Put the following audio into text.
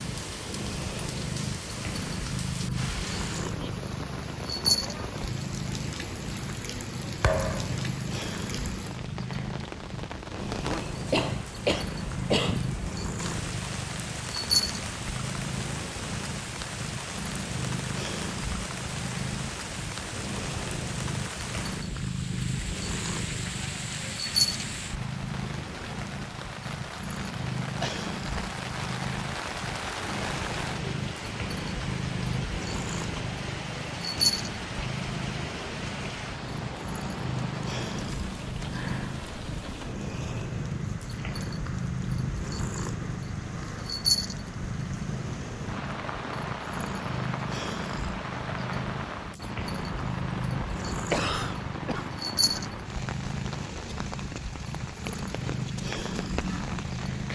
(no speech)